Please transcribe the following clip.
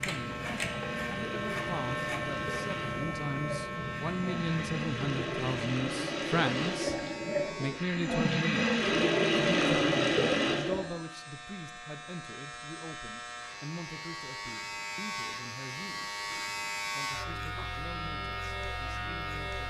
times 1,700,000 francs make nearly 20 million. The door by which the priest had entered reopened, and Monte Cristo appeared, seated in her view. Monte Cristo took no notice.